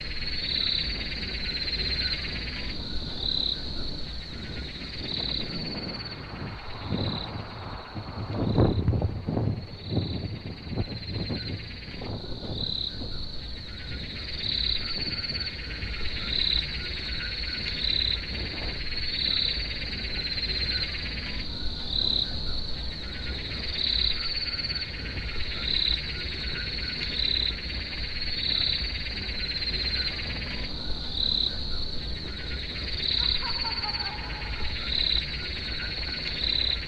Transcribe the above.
(no speech)